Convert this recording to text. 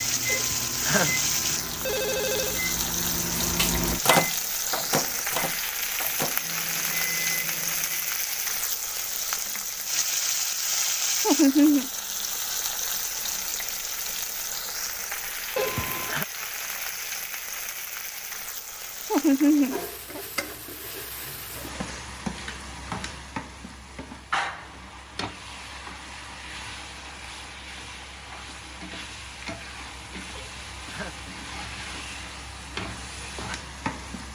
(no speech)